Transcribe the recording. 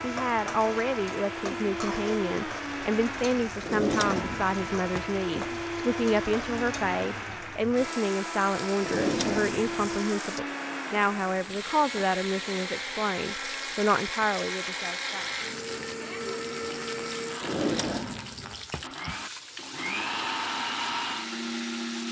he had already left his new companion and been standing for some time beside his mother's knee, looking up into her face and listening in silent wonder to her incomprehensible. Now, however, the cause of that omission was explained, though not entirely with the satisfaction.